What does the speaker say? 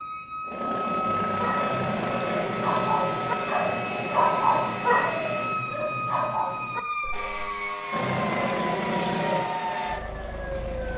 (no speech)